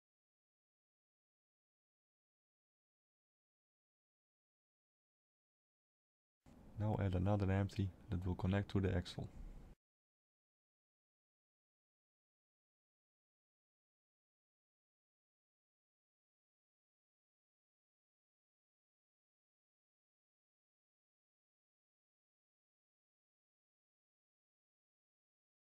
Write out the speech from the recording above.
Now add another empty that will connect to the axle.